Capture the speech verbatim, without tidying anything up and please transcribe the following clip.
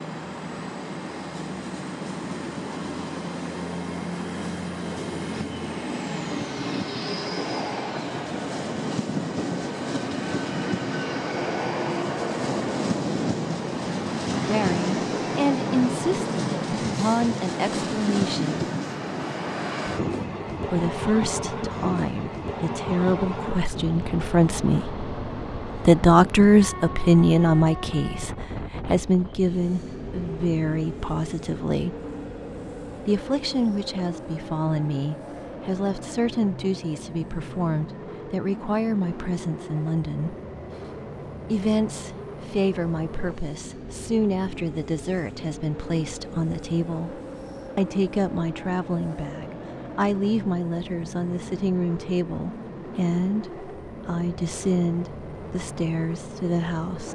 and insisted upon an explanation. For the first time, the terrible question confronts me. The doctor's opinion on my case has been given very positively. The affliction which has befallen me has left certain duties to be performed that require my presence in London. Events favor my purpose soon after the dessert has been placed on the table. I take up my traveling bag, I leave my letters on the sitting room table, and I descend the stairs to the house.